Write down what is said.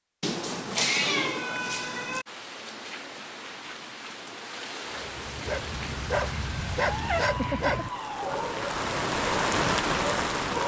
(no speech)